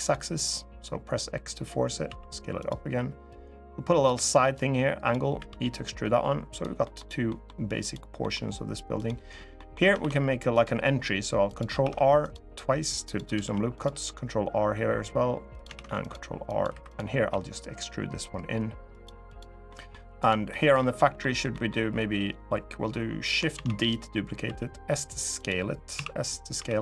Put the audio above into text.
x-axis. So press X to force it, scale it up again. We'll put a little side thing here, angle, E to extrude that one. So we've got two basic portions of this building. Here we can make like an entry. So I'll Control R twice to do some loop cuts, Control R here as well, and Control R. And here I'll just extrude this one in. And here on the factory, should we do maybe like, we'll do Shift D to duplicate it, S to scale it, S to scale